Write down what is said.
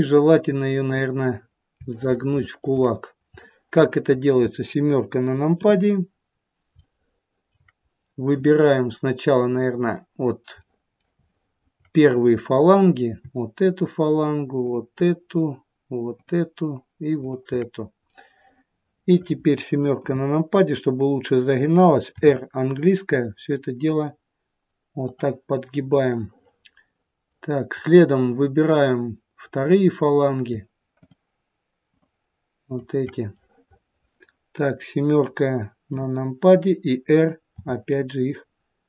Желательно ее, наверное, загнуть в кулак. Как это делается? Семерка на нампаде. Выбираем сначала, наверное, вот первые фаланги. Вот эту фалангу, вот эту и вот эту. И теперь семерка на нампаде, чтобы лучше загиналась. R английская. Все это дело вот так подгибаем. Так, следом выбираем вторые фаланги. Вот эти. Так, семерка на нампаде и R. Опять же их